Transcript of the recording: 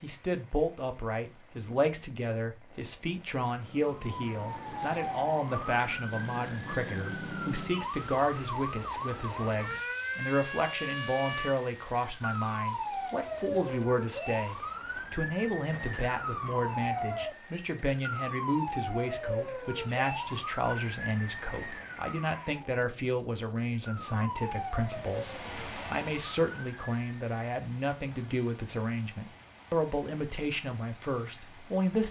He stood bolt upright, his legs together, his feet drawn heel to heel, not at all in the fashion of a modern cricketer, who seeks to guard his wickets with his legs, and the reflection involuntarily crossed my mind, what fools we were to stay. To enable him to bat with more advantage, Mr. Benyon had removed his waistcoat, which matched his trousers and his coat. I do not think that our field was arranged on scientific principles. I may certainly claim that I had nothing to do with its arrangement. Tolerable imitation of my first, only this